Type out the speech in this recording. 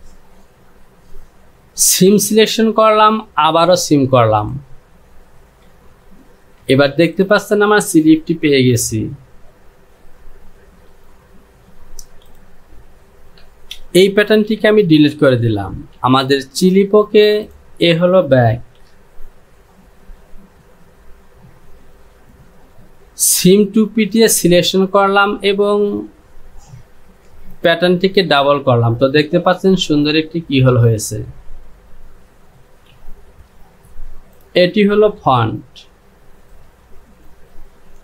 সিম selection করলাম, আবারও সিম করলাম। এবার দেখতে পাচ্ছেন আমার স্লিপটি পেয়ে গেছি। এই প্যাটার্নটিকে আমি ডিলিট করে দিলাম। আমাদের চিলিপোকে এ হলো ব্যাক। সিম টু পিটিয়ে সিলেকশন করলাম এবং প্যাটার্নটিকে ডাবল করলাম। তো দেখতে পাচ্ছেন সুন্দর একটি কিহোল হয়েছে। এটি হলো ফন্ট।